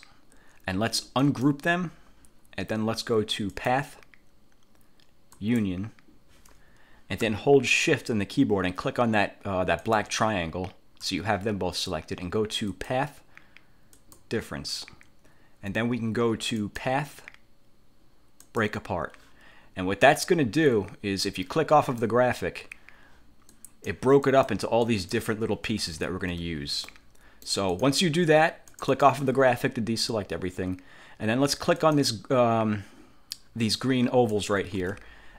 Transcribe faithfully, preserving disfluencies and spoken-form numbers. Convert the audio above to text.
And let's ungroup them, and then let's go to Path, Union, and then hold Shift on the keyboard and click on that, uh, that black triangle so you have them both selected, and go to Path, Difference. And then we can go to Path, Break Apart. And what that's going to do is if you click off of the graphic, it broke it up into all these different little pieces that we're going to use. So once you do that, click off of the graphic to deselect everything. And then let's click on this, um, these green ovals right here.